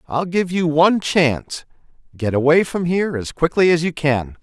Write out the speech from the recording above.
I'll give you one chance. Get away from here as quickly as you can.